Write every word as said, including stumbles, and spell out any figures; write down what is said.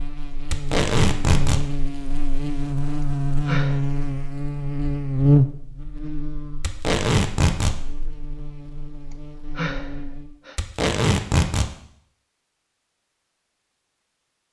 (no speech)